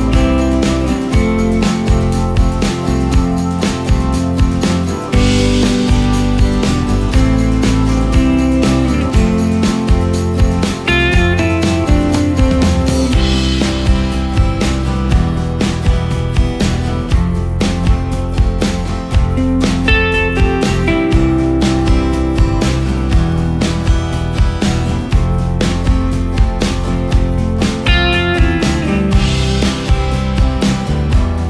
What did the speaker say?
(no speech)